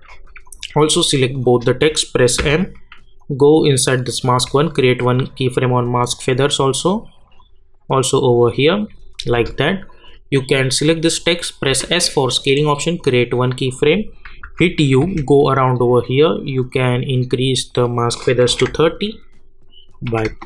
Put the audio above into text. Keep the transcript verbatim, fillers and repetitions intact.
Also select both the text, press M, go inside this mask one, create one keyframe on mask feathers also also over here like that. You can select this text, press S for scaling option, create one keyframe, hit U, go around over here. You can increase the mask feathers to thirty by